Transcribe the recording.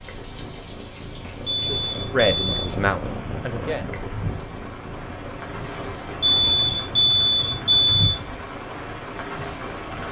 red into his mouth. And again.